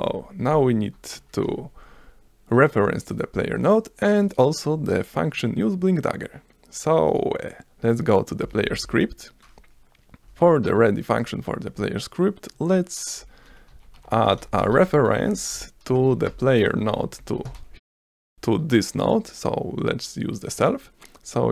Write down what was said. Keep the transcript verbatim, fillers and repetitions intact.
Oh, now we need to reference to the player node and also the function use blink dagger. So uh, let's go to the player script. For the ready function for the player script, let's add a reference to the player node to, to this node. So let's use the self. So